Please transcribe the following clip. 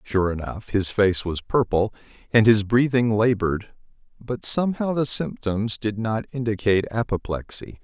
Sure enough, his face was purple, and his breathing labored, but somehow the symptoms did not indicate apoplexy.